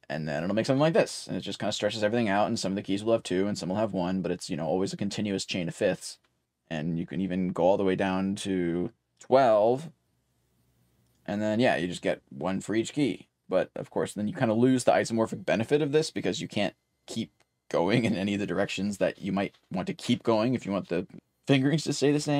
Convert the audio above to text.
and then it'll make something like this, and it just kind of stretches everything out, and some of the keys will have 2 and some will have 1, but it's, you know, always a continuous chain of fifths. And you can even go all the way down to 12, and then yeah, you just get 1 for each key. But of course then you kind of lose the isomorphic benefit of this, because you can't keep going in any of the directions that you might want to keep going if you want the fingerings to stay the same.